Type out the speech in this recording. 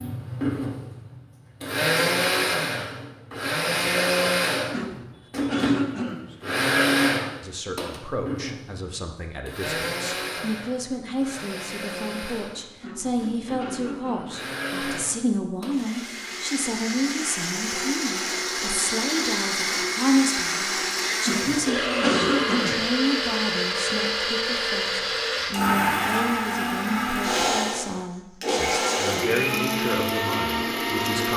A certain approach, as of something at a distance. Nicholas went hastily to the front porch, saying he felt too hot. After sitting a while, she suddenly discerned a pony. A sleigh driver on his back. She was in the train of garden smoked with the foot, and the air was again perfectly silent. The very nature of the mind, which is